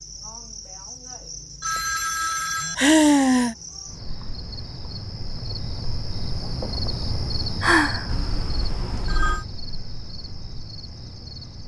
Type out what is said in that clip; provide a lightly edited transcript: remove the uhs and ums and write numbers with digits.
(no speech)